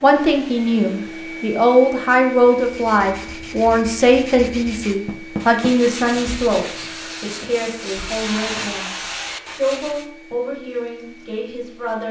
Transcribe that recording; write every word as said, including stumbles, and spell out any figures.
One thing he knew, the old high road of life, worn safe and easy, hugging the sunny slopes, which scarcely hold no hand. Shogo, overhearing, gave his brother